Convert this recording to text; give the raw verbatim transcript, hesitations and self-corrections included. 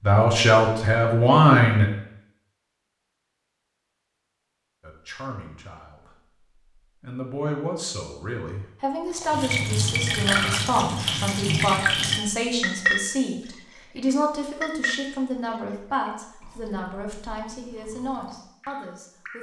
Thou shalt have wine. A charming child. And the boy was so, really. Having established this system of response from the part sensations perceived, it is not difficult to shift from the number of bats to the number of times he hears a noise. Others